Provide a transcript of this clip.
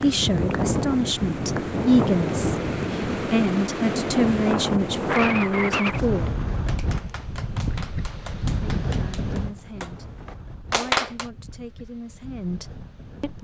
He showed astonishment, eagerness, and a determination which finally led him forward. Take the gun in his hand. Why did he want to take it in his hand?